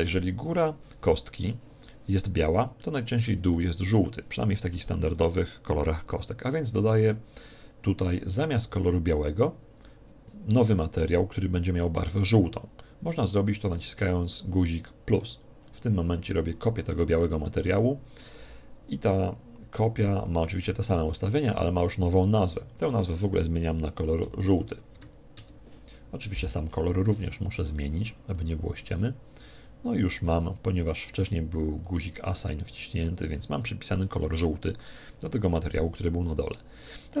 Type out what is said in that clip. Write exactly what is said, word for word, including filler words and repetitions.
Jeżeli góra kostki jest biała, to najczęściej dół jest żółty, przynajmniej w takich standardowych kolorach kostek. A więc dodaję tutaj zamiast koloru białego nowy materiał, który będzie miał barwę żółtą. Można zrobić to naciskając guzik plus. W tym momencie robię kopię tego białego materiału i ta kopia ma oczywiście te same ustawienia, ale ma już nową nazwę. Tę nazwę w ogóle zmieniam na kolor żółty. Oczywiście sam kolor również muszę zmienić, aby nie było ściemy. No i już mam, ponieważ wcześniej był guzik Assign wciśnięty, więc mam przypisany kolor żółty do tego materiału, który był na dole.